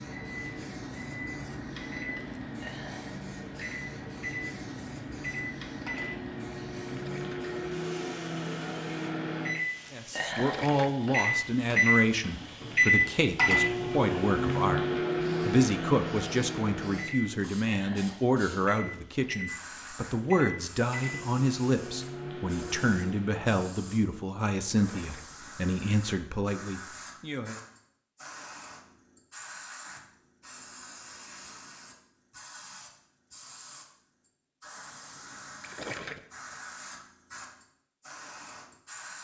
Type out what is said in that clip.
Were all lost in admiration, for the cake was quite a work of art. The busy cook was just going to refuse her demand and order her out of the kitchen, but the words died on his lips when he turned and beheld the beautiful Hyacinthia, and he answered politely, "You have..."